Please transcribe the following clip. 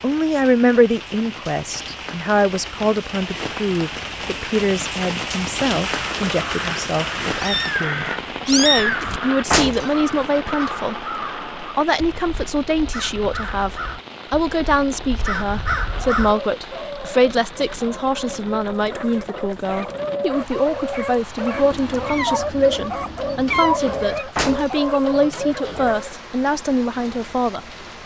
Only I remember the inquest and how I was called upon to prove that Peters had himself injected himself with atropine. You know, you would see that money is not very plentiful. Are there any comforts or dainties she ought to have? I will go down and speak to her, said Margaret, afraid lest Dixon's harshness of manner might wound the poor girl. It would be awkward for both to be brought into a conscious collision, and fancied that, from her being on a low seat at first, and now standing behind her father,